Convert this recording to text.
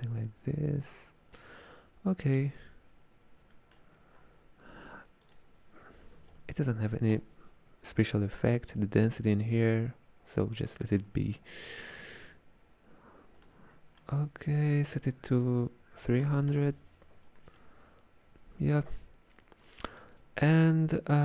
something like this. Okay. It doesn't have any special effect, the density in here, so just let it be. Okay, set it to 300. Yeah. And